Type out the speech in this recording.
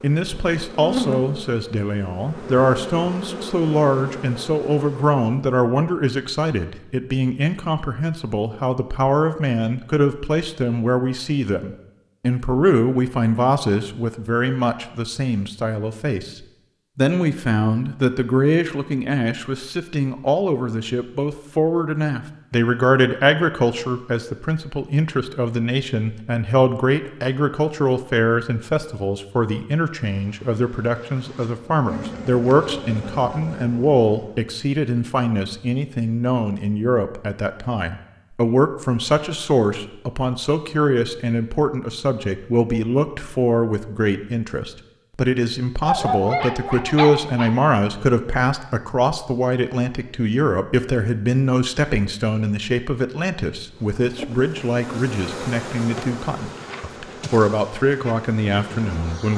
In this place also, says De Leon, there are stones so large and so overgrown that our wonder is excited, it being incomprehensible how the power of man could have placed them where we see them. In Peru we find vases with very much the same style of face. Then we found that the grayish-looking ash was sifting all over the ship, both forward and aft. They regarded agriculture as the principal interest of the nation and held great agricultural fairs and festivals for the interchange of their productions of the farmers. Their works in cotton and wool exceeded in fineness anything known in Europe at that time. A work from such a source, upon so curious and important a subject, will be looked for with great interest. But it is impossible that the Quichuas and Aymaras could have passed across the wide Atlantic to Europe if there had been no stepping stone in the shape of Atlantis, with its bridge-like ridges connecting the two continents. For about 3 o'clock in the afternoon, when